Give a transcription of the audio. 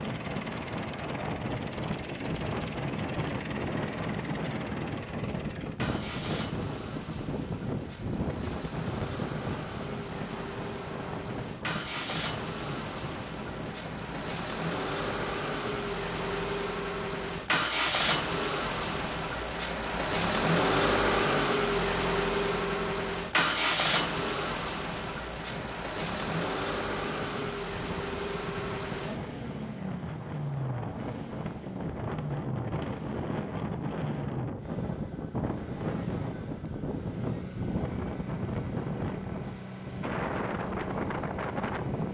(no speech)